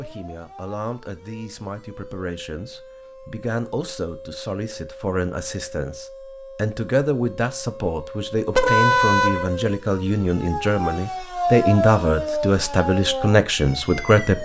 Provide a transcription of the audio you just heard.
Bohemia, alarmed at these mighty preparations, began also to solicit foreign assistance; and together with that support which they obtained from the evangelical union in Germany, they endeavored to establish connections with Greater